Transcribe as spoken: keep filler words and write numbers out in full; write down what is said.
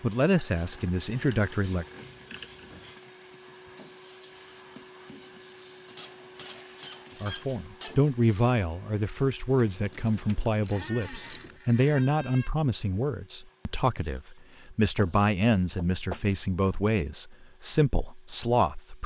But let us ask in this introductory lecture, are formed. "Don't revile" are the first words that come from Pliable's lips, and they are not unpromising words. Talkative, Mister By Ends and Mister Facing Both Ways, simple, sloth,